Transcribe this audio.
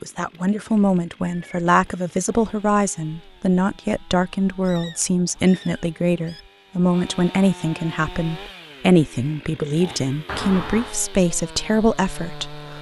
was that wonderful moment when, for lack of a visible horizon, the not yet darkened world seems infinitely greater, a moment when anything can happen, anything be believed in. Came a brief space of terrible effort,